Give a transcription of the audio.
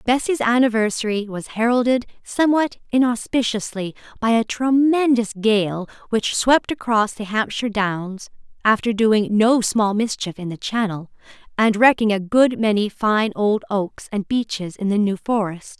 Bessie's anniversary was heralded somewhat inauspiciously by a tremendous gale which swept across the Hampshire Downs, after doing no small mischief in the Channel, and wrecking a good many fine old oaks and beeches in the New Forest.